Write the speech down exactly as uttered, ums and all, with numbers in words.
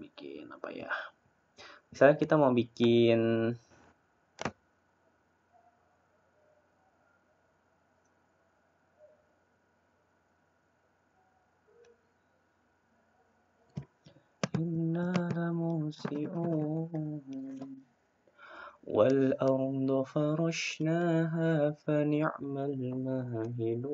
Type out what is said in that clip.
bikin apa ya, misalnya kita mau bikin wal ardu farashnaha fa ni'mal mahidun.